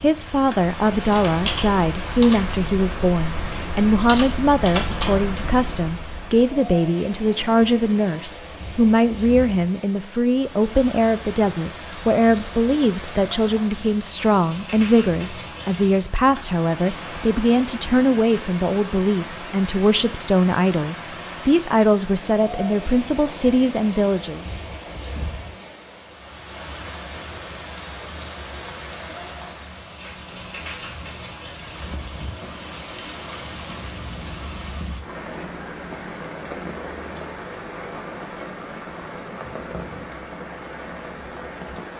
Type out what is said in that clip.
His father, Abdallah, died soon after he was born, and Muhammad's mother, according to custom, gave the baby into the charge of a nurse, who might rear him in the free, open air of the desert, where Arabs believed that children became strong and vigorous. As the years passed, however, they began to turn away from the old beliefs and to worship stone idols. These idols were set up in their principal cities and villages.